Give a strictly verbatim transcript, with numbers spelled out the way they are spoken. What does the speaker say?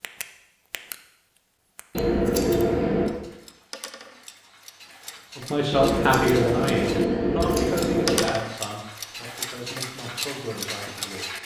My shot's happier than I am. Not because he's a bad son, not because he's not so good as I am.